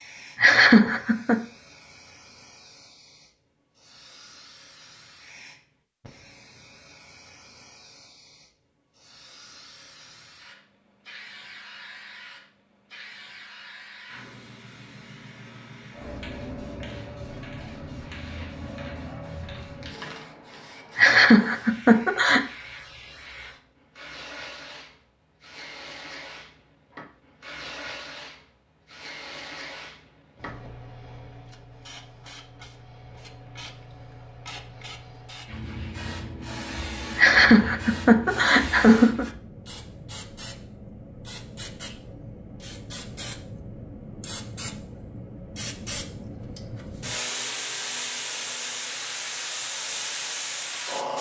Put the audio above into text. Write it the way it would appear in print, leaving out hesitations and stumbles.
(no speech)